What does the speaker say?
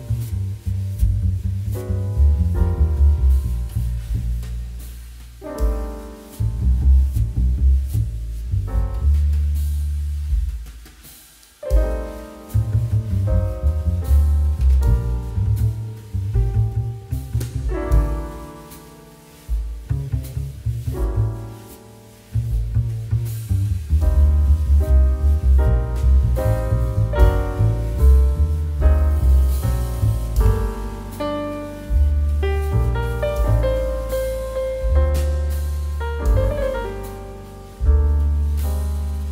(no speech)